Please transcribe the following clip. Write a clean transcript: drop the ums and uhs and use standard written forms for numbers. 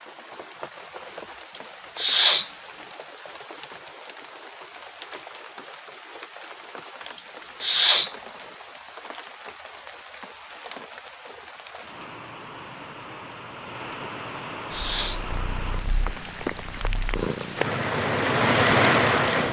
(no speech)